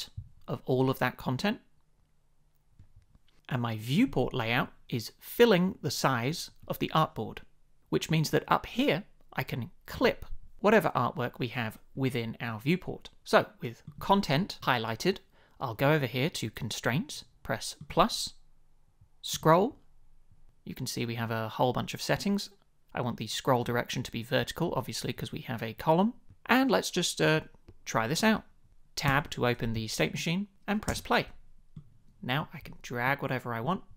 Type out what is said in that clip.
of all of that content. And my viewport layout is filling the size of the artboard, which means that up here I can clip whatever artwork we have within our viewport. So with content highlighted, I'll go over here to constraints, press plus, scroll. You can see we have a whole bunch of settings. I want the scroll direction to be vertical, obviously, because we have a column. And let's just try this out. Tab to open the state machine and press play. Now I can drag whatever I want